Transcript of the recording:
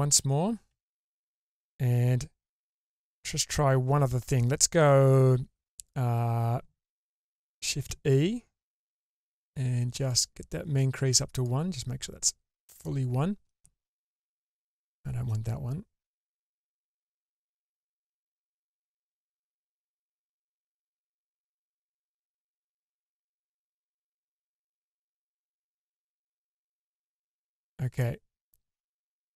once more and just try one other thing. Let's go Shift E and just get that mean crease up to 1. Just make sure that's fully 1. I don't want that one. Okay.